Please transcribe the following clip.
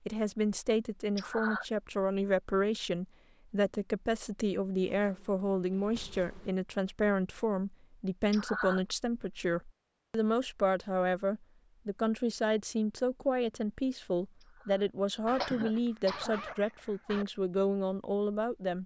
It has been stated in a former chapter on evaporation that the capacity of the air for holding moisture in a transparent form depends upon its temperature. For the most part, however, the countryside seemed so quiet and peaceful that it was hard to believe that such dreadful things were going on all about them.